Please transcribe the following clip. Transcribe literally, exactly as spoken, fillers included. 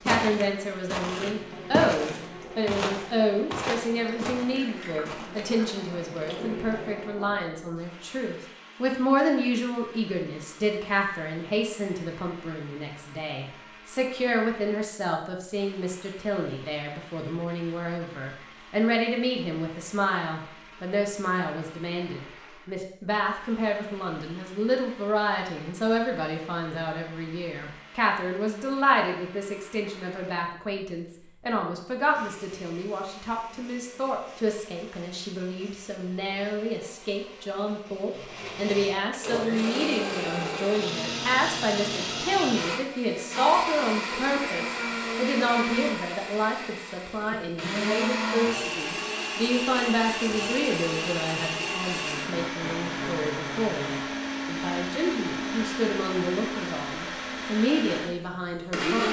Catherine Benser was only O, but it was an O stressing everything needful, attention to his words, and perfect reliance on their truth. With more than usual eagerness did Catherine hasten to the Pump Room the next day, secure within herself of seeing Mister Tilney there before the morning were over, and ready to meet him with a smile. But no smile was demanded. Miss Bath, compared with London, has little variety, and so everybody finds out every year. Catherine was delighted with this extension of her Bath acquaintance, and almost forgot Mister Tilney while she talked to Miss Thorpe, to escape, and as she believed, so narrowly escape John Thorpe, and to be asked so immediately on his joining her, asked by Mister Tilney as if he had sought her on purpose. It did not appear to her that life could supply any greater felicity. "Do you find Bath as agreeable as what I had the honour of making inquiry before?" inquired a gentleman who stood among the lookers-on, immediately behind her trunk.